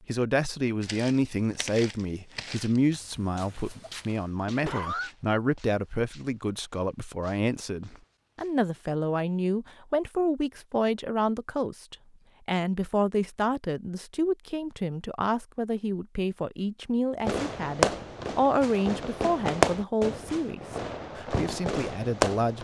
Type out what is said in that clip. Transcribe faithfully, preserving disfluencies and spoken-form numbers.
His audacity was the only thing that saved me. His amused smile put me on my mettle, and I ripped out a perfectly good scallop before I answered. Another fellow I knew went for a week's voyage around the coast, and before they started, the steward came to him to ask whether he would pay for each meal as he had it, or arrange beforehand for the whole series. We have simply added the large